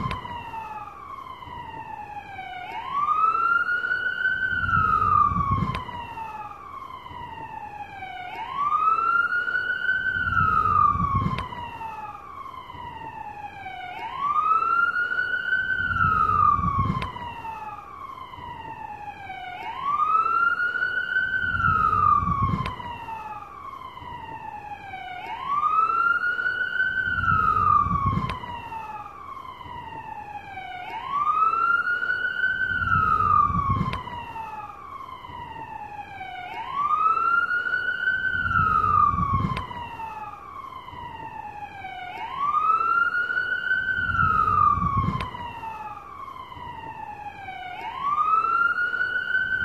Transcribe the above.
(no speech)